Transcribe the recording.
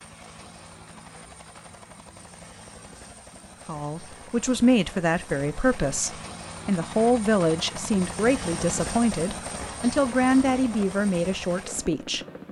hall, which was made for that very purpose, and the whole village seemed greatly disappointed until Granddaddy Beaver made a short speech,